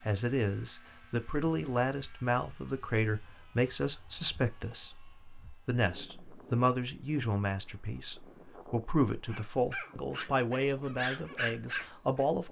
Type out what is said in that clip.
As it is, the prettily latticed mouth of the crater makes us suspect this. The nest, the mother's usual masterpiece, will prove it to the full. By way of a bag of eggs, a ball of